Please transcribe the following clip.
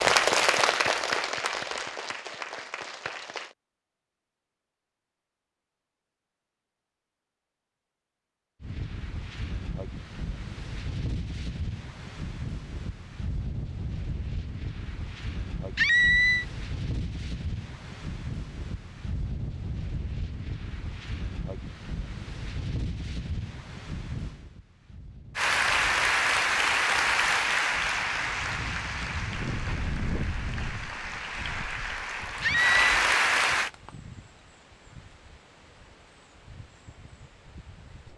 (no speech)